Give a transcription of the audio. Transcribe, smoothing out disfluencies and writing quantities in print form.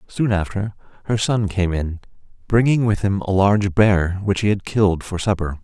Soon after, her son came in, bringing with him a large bear which he had killed for supper.